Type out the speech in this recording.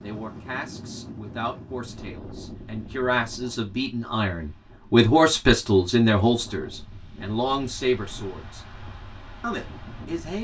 They wore casques without horsetails, and cuirasses of beaten iron, with horse pistols in their holsters, and long saber swords. "Is hay